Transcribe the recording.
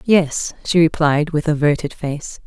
"Yes," she replied with averted face.